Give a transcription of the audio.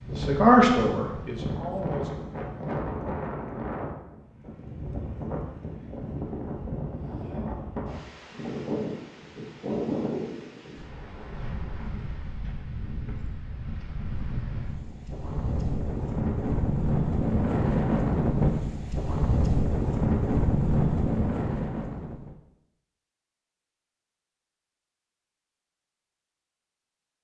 The cigar store is always